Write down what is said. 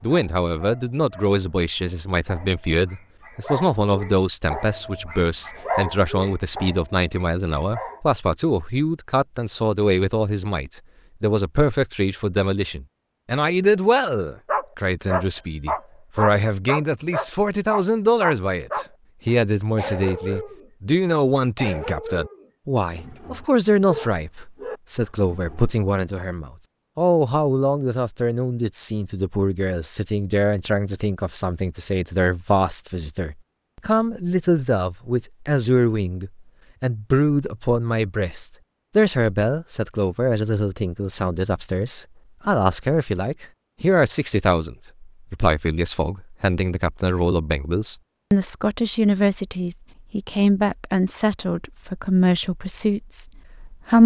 The wind, however, did not grow as boisterous as might have been feared. It was not one of those tempests which burst and rush on with a speed of 90 miles an hour. Passepartout hewed, cut, and sawed away with all his might. There was a perfect reach for demolition. "And I did well," cried Andrew Speedy, "for I have gained at least $40,000 by it." He added more sedately, "Do you know one thing, Captain?" "Why, of course they're not ripe," said Clover, putting one into her mouth. Oh, how long that afternoon did seem to the poor girl, sitting there and trying to think of something to say to their vast visitor. "Come, little dove with azure wing, and brood upon my breast." "There's her bell," said Clover, as a little tinkle sounded upstairs. "I'll ask her if you like." "Here are 60,000, replied Phileas Fogg, handing the captain a roll of bank bills. "In the Scottish universities he came back unsettled for commercial pursuits. How